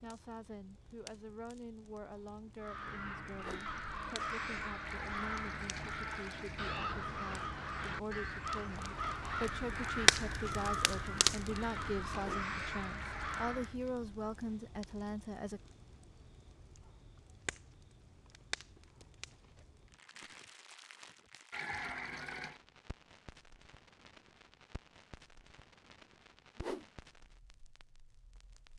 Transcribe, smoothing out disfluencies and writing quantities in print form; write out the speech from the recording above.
Now Sazin, who as a Ronin wore a long dirk in his girdle, kept looking up for a moment when Chokichi should be at his side in order to kill him. But Chokichi kept his eyes open and did not give Sazin a chance. All the heroes welcomed Atalanta as a